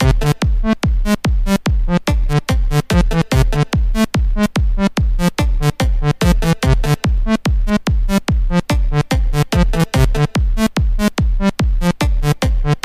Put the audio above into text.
(no speech)